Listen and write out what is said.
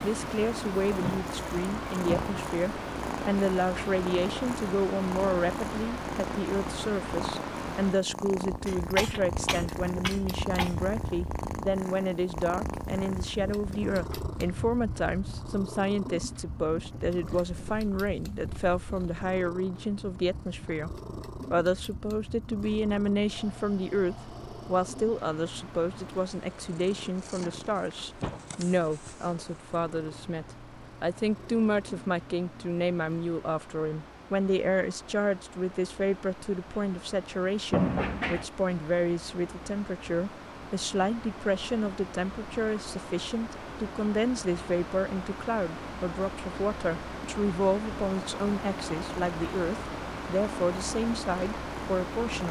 This clears away the heat screen in the atmosphere and allows radiation to go on more rapidly at the Earth's surface, and thus cools it to a greater extent when the moon is shining brightly than when it is dark and in the shadow of the Earth. In former times, some scientists supposed that it was a fine rain that fell from the higher regions of the atmosphere. Others supposed it to be an emanation from the Earth, while still others supposed it was an exudation from the stars. "No," answered Father De Smet. "I think too much of my king to name my mule after him. When the air is charged with this vapor to the point of saturation, which point varies with the temperature, a slight depression of the temperature is sufficient to condense this vapor into cloud or drops of water, which revolve upon its own axis like the Earth, therefore the same side or a portion